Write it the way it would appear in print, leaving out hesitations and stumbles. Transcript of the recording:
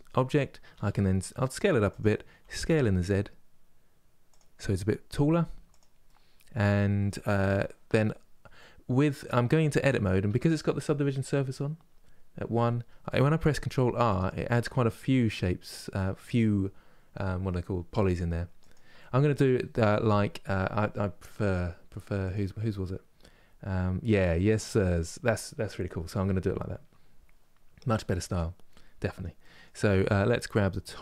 object, I'll scale it up a bit, scale in the Z, so it's a bit taller, and then I'm going into edit mode, and because it's got the subdivision surface on at 1, when I press Control R, it adds quite a few shapes, what do they call, polys in there. I'm going to do it like I prefer whose was it? Yeah, yes sirs. That's really cool. So I'm going to do it like that. Much better style, definitely. So let's grab the top.